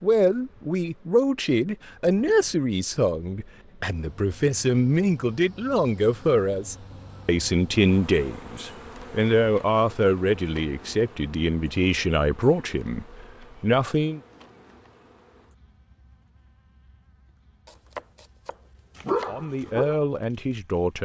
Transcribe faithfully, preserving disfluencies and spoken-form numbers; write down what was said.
Well, we wrote it a nursery song, and the Professor mingled it longer for us. Place in ten days. And though Arthur readily accepted the invitation I brought him, nothing... on the Earl and his daughter